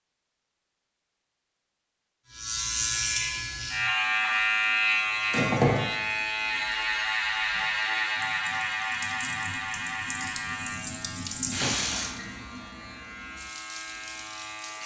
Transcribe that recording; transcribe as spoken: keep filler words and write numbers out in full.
(no speech)